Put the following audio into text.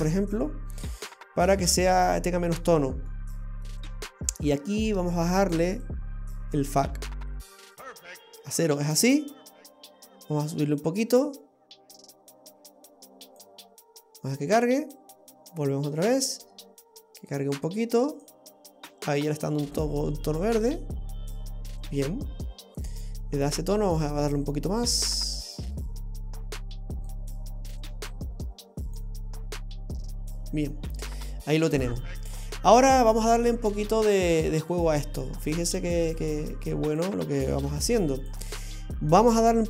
por ejemplo, para que tenga menos tono. Y aquí vamos a bajarle el FAC a 0, es así. Vamos a subirle un poquito. Vamos a que cargue. Volvemos otra vez. Que cargue un poquito. Ahí ya le está dando un tono verde. Bien. Le da ese tono, vamos a darle un poquito más. Bien. Ahí lo tenemos. Ahora vamos a darle un poquito de juego a esto. Fíjense que bueno lo que vamos haciendo. Vamos a darle